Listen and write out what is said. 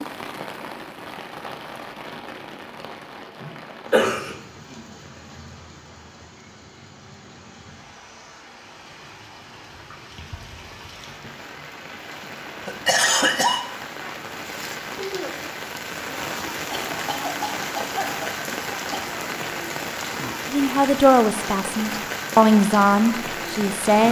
How the door was fastened. Goings on, she said.